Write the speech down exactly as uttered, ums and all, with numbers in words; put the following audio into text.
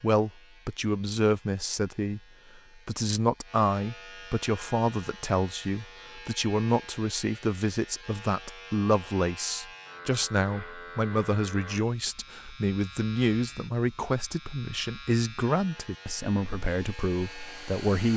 "Well, but you observe, miss," said he, "that it is not I, but your father that tells you, that you are not to receive the visits of that Lovelace. Just now my mother has rejoiced me with the news that my requested permission is granted." And were prepared to prove that were he